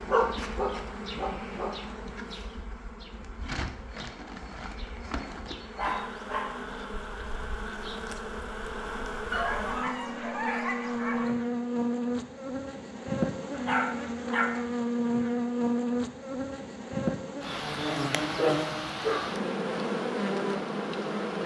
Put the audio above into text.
(no speech)